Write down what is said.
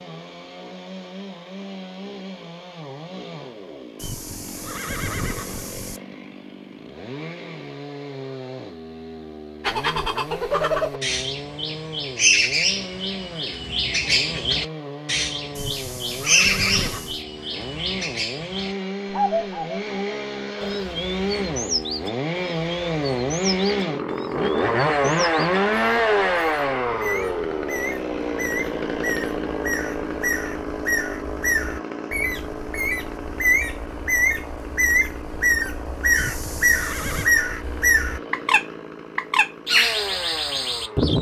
(no speech)